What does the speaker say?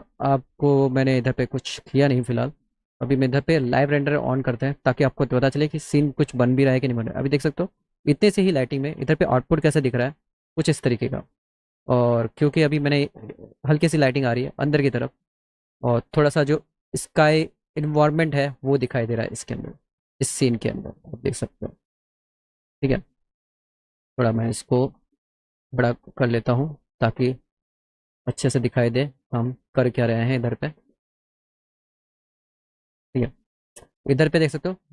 आपको मैंने इधर पे कुछ किया नहीं फिलहाल। अभी मैं इधर पे लाइव रेंडर ऑन करते हैं ताकि आपको पता चले कि सीन कुछ बन भी रहा है कि नहीं बन रहा है। अभी देख सकते हो इतने से ही लाइटिंग में इधर पे आउटपुट कैसे दिख रहा है, कुछ इस तरीके का। और क्योंकि अभी मैंने हल्की सी लाइटिंग आ रही है अंदर की तरफ और थोड़ा सा जो स्काई इन्वायरमेंट है वो दिखाई दे रहा है इसके अंदर, इस सीन के अंदर आप देख सकते हो। ठीक है, थोड़ा मैं इसको बड़ा कर लेता हूँ ताकि अच्छे से दिखाई दे हम कर क्या रहे हैं इधर पे। ठीक है, इधर पे देख सकते हो